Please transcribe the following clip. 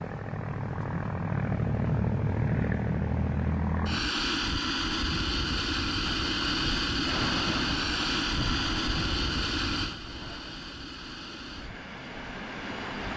(no speech)